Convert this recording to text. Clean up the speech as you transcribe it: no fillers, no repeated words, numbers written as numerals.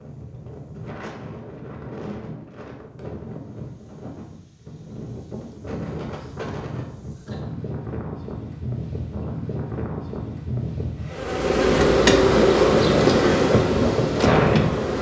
Okay.